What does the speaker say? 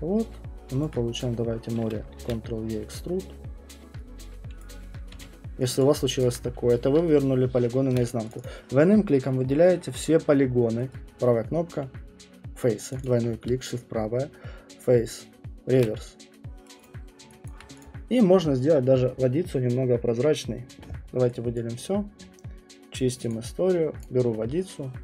Вот. И мы получаем, давайте, море, Ctrl-E, экструд. Если у вас случилось такое, это вы вывернули полигоны наизнанку. Двойным кликом выделяете все полигоны. Правая кнопка, фейсы, двойной клик, shift правая, фейс, реверс. И можно сделать даже водицу немного прозрачной. Давайте выделим все. Чистим историю, беру водицу.